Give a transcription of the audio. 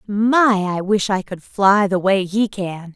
My, I wish I could fly the way he can.